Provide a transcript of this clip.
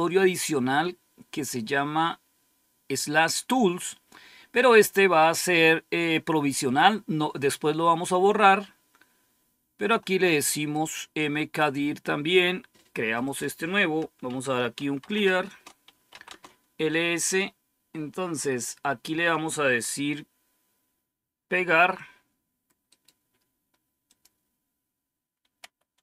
adicional que se llama /tools, pero este va a ser provisional, no, después lo vamos a borrar, pero aquí le decimos mkdir también, creamos este nuevo, vamos a dar aquí un clear ls, entonces aquí le vamos a decir pegar,